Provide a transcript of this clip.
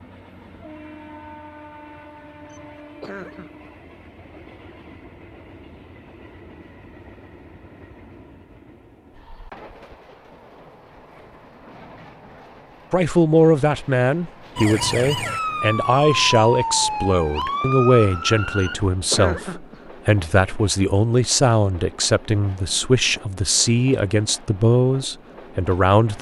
"Rifle more of that, man," he would say, "and I shall explode," away gently to himself. And that was the only sound excepting the swish of the sea against the bows, and around